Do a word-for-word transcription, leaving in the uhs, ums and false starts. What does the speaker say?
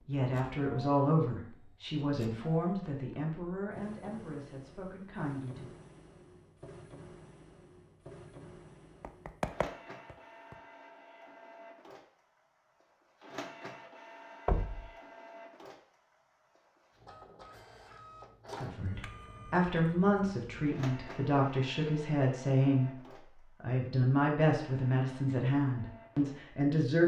Yet after it was all over, she was informed that the Emperor and Empress had spoken kindly to her. After months of treatment, the doctor shook his head, saying, "I have done my best with the medicines at hand, and deserve